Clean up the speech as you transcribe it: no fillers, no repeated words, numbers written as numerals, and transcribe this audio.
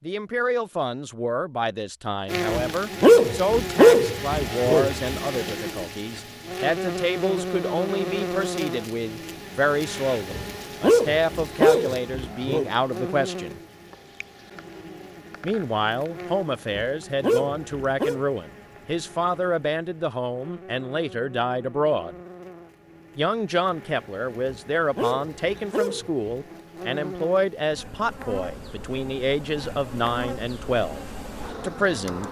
The imperial funds were, by this time, however, so taxed by wars and other difficulties that the tables could only be proceeded with very slowly, a staff of calculators being out of the question. Meanwhile, home affairs had gone to rack and ruin. His father abandoned the home and later died abroad. Young John Kepler was thereupon taken from school and employed as potboy between the ages of 9 and 12. To prison